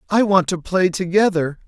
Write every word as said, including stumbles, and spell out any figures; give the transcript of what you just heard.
I want to play together.